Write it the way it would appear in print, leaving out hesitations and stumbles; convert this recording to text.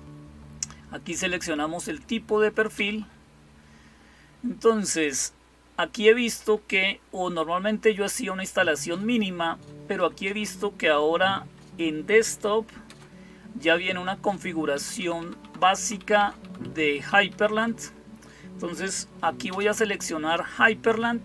Aquí seleccionamos el tipo de perfil. Entonces aquí he visto que, o normalmente yo hacía una instalación mínima, pero aquí he visto que ahora en desktop ya viene una configuración básica de Hyperland. Entonces aquí voy a seleccionar Hyperland